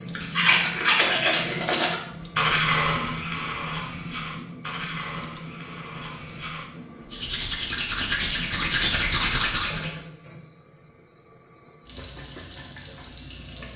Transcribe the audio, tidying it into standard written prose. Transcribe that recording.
(no speech)